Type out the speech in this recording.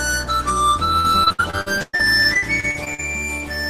(no speech)